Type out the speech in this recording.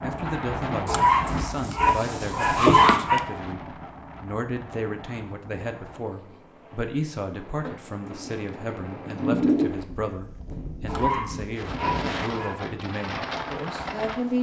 After the death of Asa, his sons divided their possessions respectively, nor did they retain what they had before; but Esau departed from the city of Hebron, and left it to his brother, and dwelt in Seir, and ruled over Idumea.